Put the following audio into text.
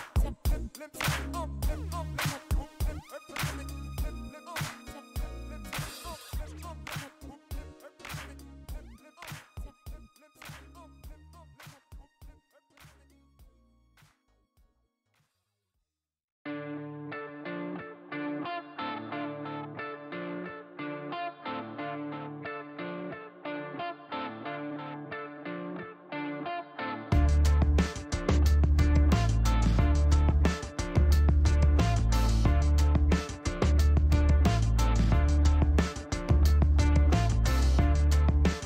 (no speech)